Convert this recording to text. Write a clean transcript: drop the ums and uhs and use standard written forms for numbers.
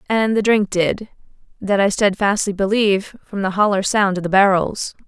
And the drink did, that I steadfastly believe from the holler sound of the barrels.